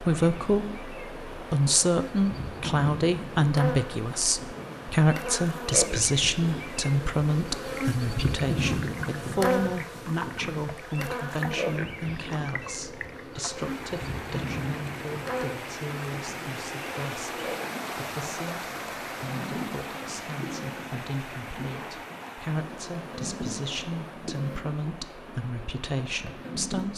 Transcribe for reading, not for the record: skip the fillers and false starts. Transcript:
Equivocal, uncertain, cloudy and ambiguous. Character, disposition, temperament and reputation. Formal, natural, unconventional and careless. Destructive, detrimental, deleterious and subversive. Deficient, inadequate, scanty and incomplete. Character, disposition, temperament and reputation. Stands